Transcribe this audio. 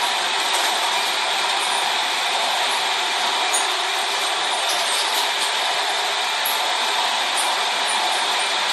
(no speech)